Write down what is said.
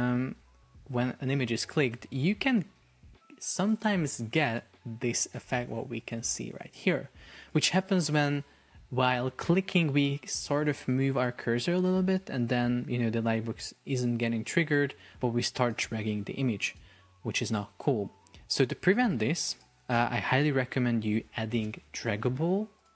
when an image is clicked, you can sometimes get this effect, what we can see right here, which happens when while clicking we sort of move our cursor a little bit, and then the lightbox isn't getting triggered, but we start dragging the image, which is not cool. So to prevent this, I highly recommend you adding draggable